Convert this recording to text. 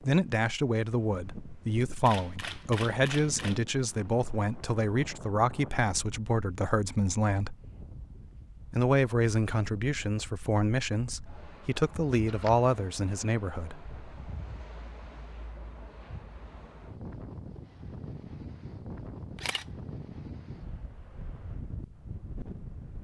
Then it dashed away to the wood, the youth following. Over hedges and ditches they both went till they reached the rocky pass which bordered the herdsman's land. In the way of raising contributions for foreign missions, he took the lead of all others in his neighborhood.